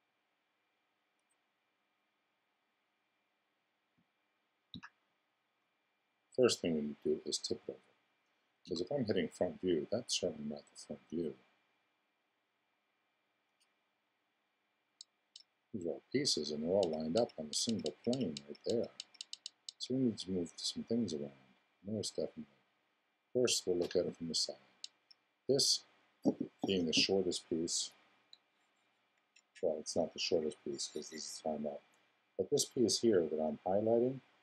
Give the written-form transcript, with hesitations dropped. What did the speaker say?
First thing we need to do is tip it over. Because if I'm hitting front view, that's certainly not the front view. These are all pieces, and they're all lined up on a single plane right there. So we need to move some things around, most definitely. First, we'll look at it from the side. This being the shortest piece, well, it's not the shortest piece because this is timed out, but this piece here that I'm highlighting,